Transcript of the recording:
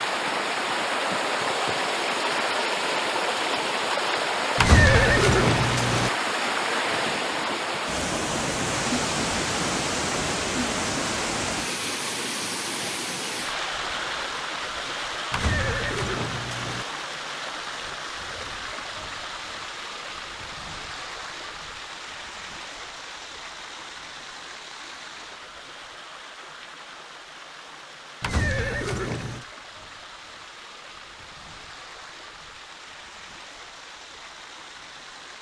(no speech)